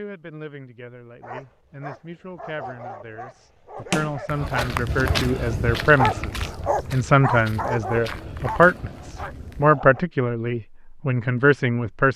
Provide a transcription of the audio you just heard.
Two had been living together lately in this mutual cavern of theirs, the Colonel sometimes referred to as their premises, and sometimes as their apartments, more particularly when conversing with persons